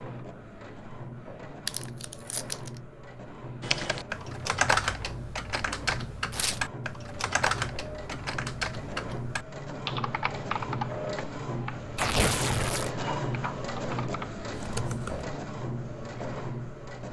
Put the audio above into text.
(no speech)